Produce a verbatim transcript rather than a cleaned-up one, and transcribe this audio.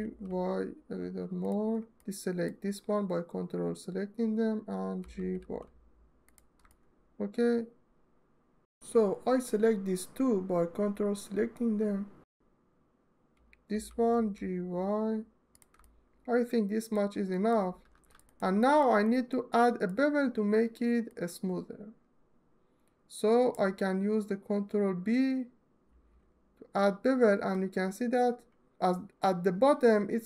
Y a little more, deselect this one by control selecting them, and G Y. Okay, so I select these two by control selecting them. This one, G Y. I think this much is enough. And now I need to add a bevel to make it a smoother. So I can use the control B to add bevel, and you can see that as at the bottom it's